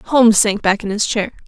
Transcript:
Holmes sank back in his chair.